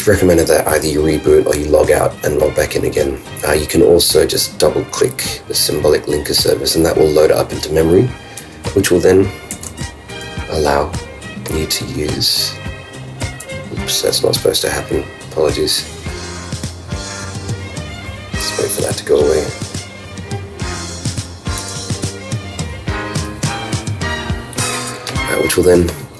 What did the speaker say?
It's recommended that either you reboot or you log out and log back in again. You can also just double click the symbolic linker service and that will load it up into memory, which will then allow you to use, oops, that's not supposed to happen, apologies. Let's wait for that to go away. Which will then